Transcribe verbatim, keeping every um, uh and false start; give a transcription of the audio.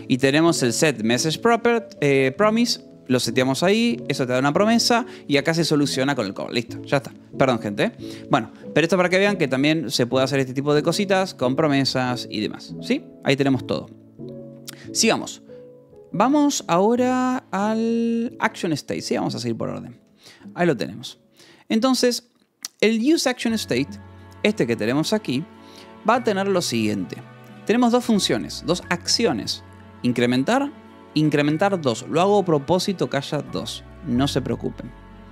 Y tenemos el set message proper, eh, promise. Lo seteamos ahí, eso te da una promesa y acá se soluciona con el call. Listo, ya está. Perdón, gente. ¿eh? Bueno, pero esto para que vean que también se puede hacer este tipo de cositas con promesas y demás. ¿Sí? Ahí tenemos todo. Sigamos. Vamos ahora al action state. Sí, vamos a seguir por orden. Ahí lo tenemos. Entonces, el use action state, este que tenemos aquí, va a tener lo siguiente. Tenemos dos funciones, dos acciones. Incrementar, incrementar dos. Lo hago a propósito que haya dos. No se preocupen.